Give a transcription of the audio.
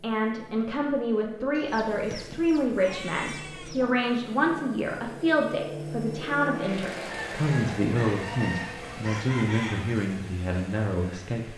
and, in company with 3 other extremely rich men, he arranged once a year a field day for the town of Indra. Coming to the Earl of Kent, Nardoun remembered hearing that he had a narrow escape.